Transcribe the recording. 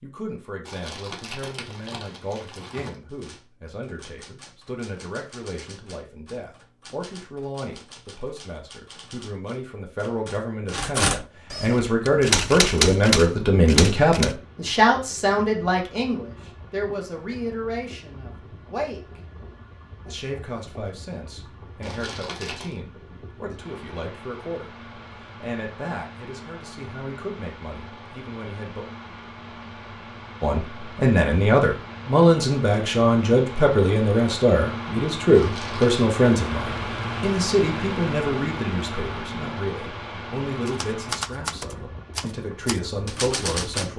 You couldn't, for example, have compared him with a man like Gulliver the Game, who, as Undertaker, stood in a direct relation to life and death. Or to Trelawney, the postmaster, who drew money from the federal government of Canada and was regarded as virtually a member of the Dominion cabinet. The shouts sounded like English. There was a reiteration of, "Wake!" The shave cost 5 cents, and a haircut 15, or the two if you liked, for a quarter. And at that, it is hard to see how he could make money, even when he had both one and then in the other. Mullins and Bagshaw and Judge Pepperly and the rest are, it is true, personal friends of mine. In the city, people never read the newspapers, not really. Only little bits and scraps of them. Scientific treatise on the folklore of Central